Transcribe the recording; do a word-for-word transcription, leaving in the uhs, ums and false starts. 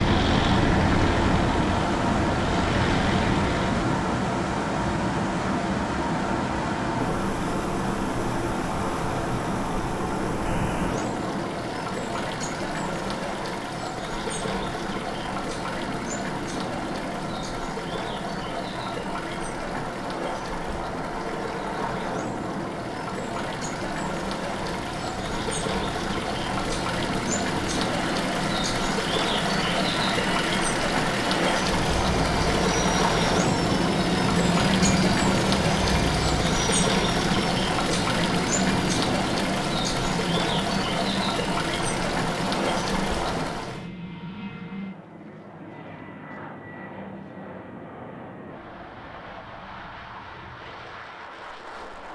(no speech)